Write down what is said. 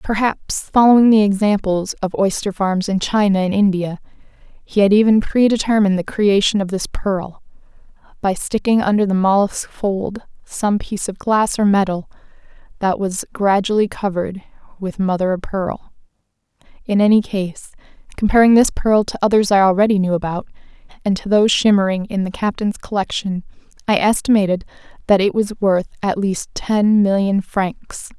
perhaps following the examples of oyster farms in China and India. He had even predetermined the creation of this pearl. By sticking under the mollusk's fold some piece of glass or metal that was gradually covered with mother-of-pearl. In any case, comparing this pearl to others I already knew about, and to those shimmering in the captain's collection, I estimated that it was worth at least 10 million francs.